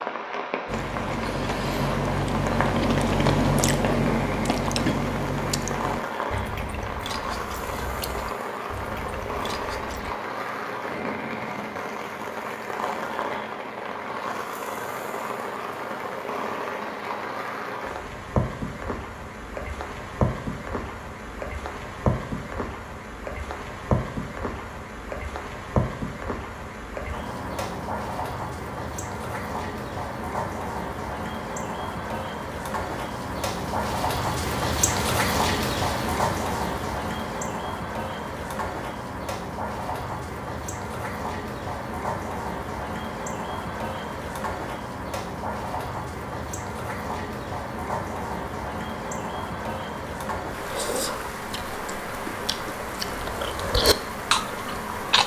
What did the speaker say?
(no speech)